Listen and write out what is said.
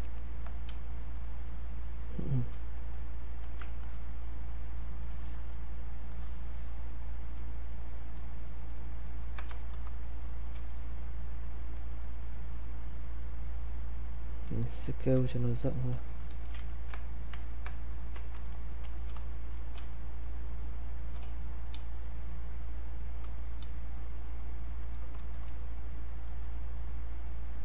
Mình scale cho nó rộng hơn.